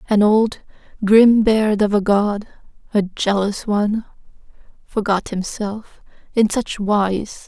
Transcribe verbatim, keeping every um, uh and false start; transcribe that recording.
An old, grim beard of a god, a jealous one, forgot himself in such wise